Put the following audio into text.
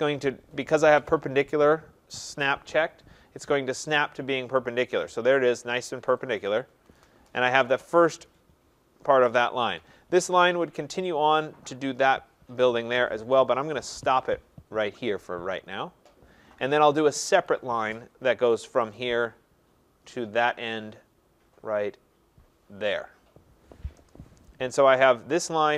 going to, because I have perpendicular snap checked, it's going to snap to being perpendicular. So there it is, nice and perpendicular. And I have the first part of that line. This line would continue on to do that building there as well, but I'm going to stop it right here for right now. And then I'll do a separate line that goes from here to that end right there. And so I have this line